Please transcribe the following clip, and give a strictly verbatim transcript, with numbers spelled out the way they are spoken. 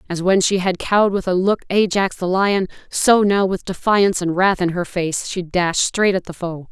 As when she had cowed with a look Ajax the lion, so now with defiance and wrath in her face she dashed straight at the foe.